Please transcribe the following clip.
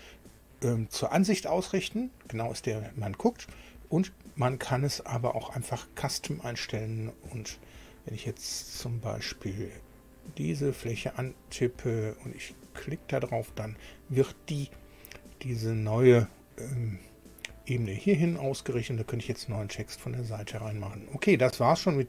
zur Ansicht ausrichten, genau aus der man guckt, und man kann es aber auch einfach Custom einstellen. Und wenn ich jetzt zum Beispiel diese Fläche antippe und ich klicke da drauf, dann wird diese neue Ebene hierhin ausgerichtet. Da könnte ich jetzt neuen Text von der Seite reinmachen. Okay, das war's schon mit